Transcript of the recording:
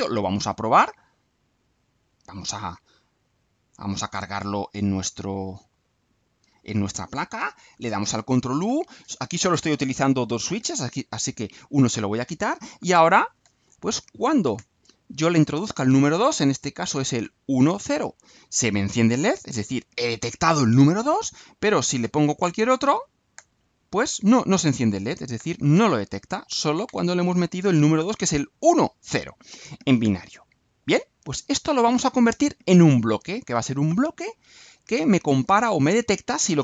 Lo vamos a probar. Vamos a cargarlo en nuestra placa. Le damos al control U. Aquí solo estoy utilizando 2 switches, así que uno se lo voy a quitar. Y ahora, pues cuando yo le introduzca el número 2, en este caso es el 1, 0, se me enciende el LED, es decir, he detectado el número 2, pero si le pongo cualquier otro, pues no se enciende el LED, es decir, no lo detecta, solo cuando le hemos metido el número 2, que es el 1, 0, en binario. Bien, pues esto lo vamos a convertir en un bloque, que va a ser un bloque que me compara o me detecta si lo